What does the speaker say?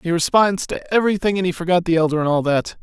He responds to everything and he forgot the elder and all that.